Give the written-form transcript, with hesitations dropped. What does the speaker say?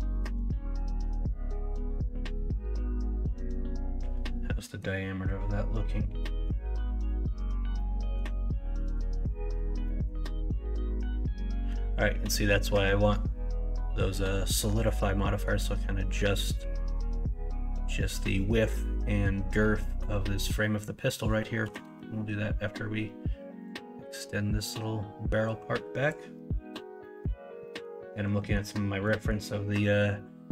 How's the diameter of that looking? Alright, and see, that's why I want those solidify modifiers, so I kind of just the width and girth of this frame of the pistol right here. We'll do that after we extend this little barrel part back. And I'm looking at some of my reference of the